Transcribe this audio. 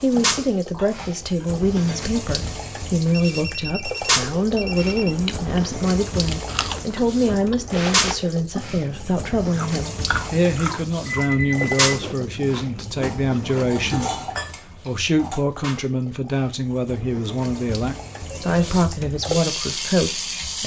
He was sitting at the breakfast table reading his paper. He merely looked up, frowned a little in an absent-minded way, and told me I must manage the servants' affairs without troubling him. Here he could not drown young girls for refusing to take the abjuration, or shoot poor countrymen for doubting whether he was one of the elect. I pocketed his waterproof coat,